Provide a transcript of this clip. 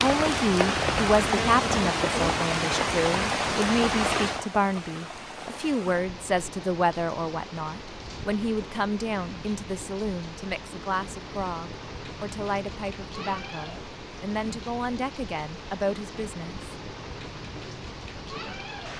Only he, who was the captain of this outlandish crew, would maybe speak to Barnaby, a few words as to the weather or whatnot, when he would come down into the saloon to mix a glass of grog, or to light a pipe of tobacco, and then to go on deck again about his business.